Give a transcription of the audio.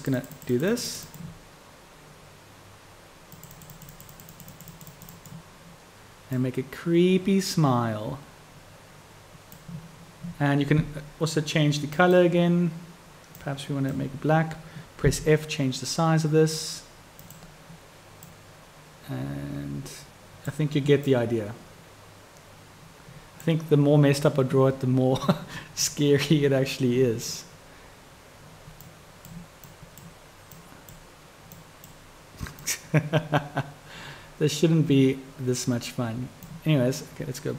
Gonna do this. And make a creepy smile. And you can also change the color again. Perhaps we want to make it black. Press F, change the size of this. And I think you get the idea. I think the more messed up I draw it, the more scary it actually is. This shouldn't be this much fun. Anyways, okay, let's go